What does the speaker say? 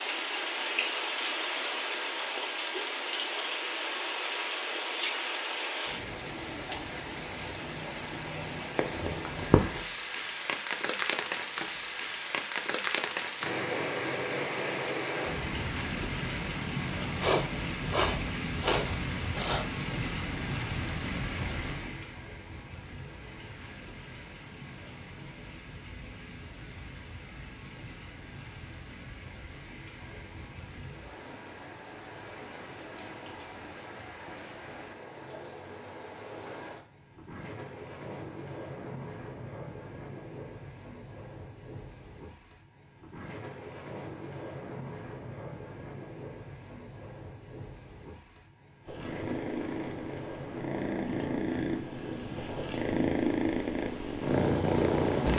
(no speech)